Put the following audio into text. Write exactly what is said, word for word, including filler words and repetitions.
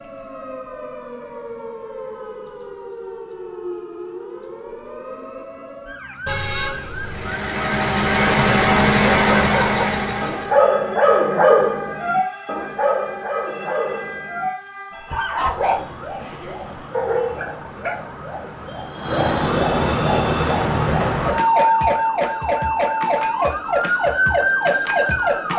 (no speech)